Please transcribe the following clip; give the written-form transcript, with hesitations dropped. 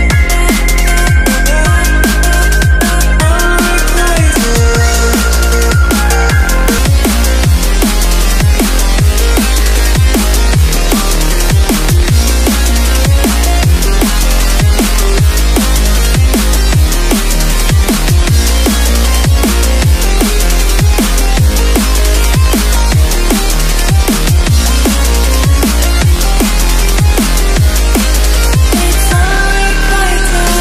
(no speech)